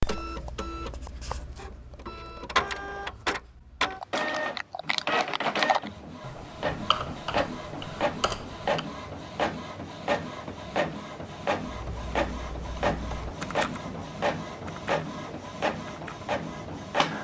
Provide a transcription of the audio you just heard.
(no speech)